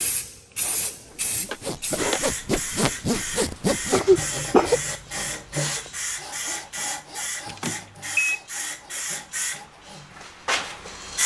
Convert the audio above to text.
(no speech)